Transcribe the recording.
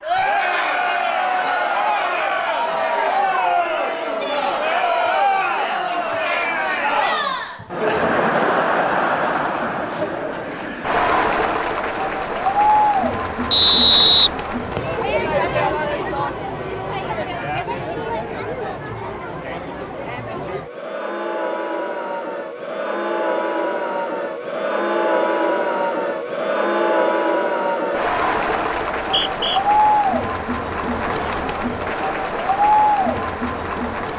(no speech)